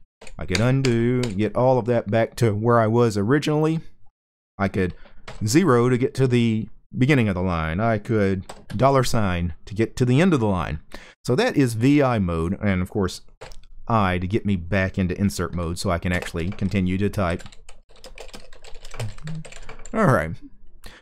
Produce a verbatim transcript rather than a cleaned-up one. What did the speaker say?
I could undo, get all of that back to where I was originally. I could zero to get to the beginning of the line. I could dollar sign to get to the end of the line. So that is V I mode, and of course I to get me back into insert mode so I can actually continue to type. Alright,